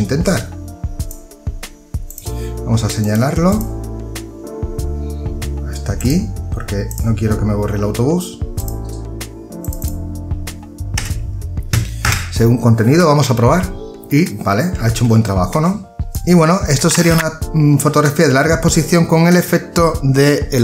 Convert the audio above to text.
intentar. Vamos a señalarlo hasta aquí, porque no quiero que me borre el autobús. Según contenido, vamos a probar. Y vale, ha hecho un buen trabajo, ¿no? Y bueno, esto sería una fotografía de larga exposición con el efecto de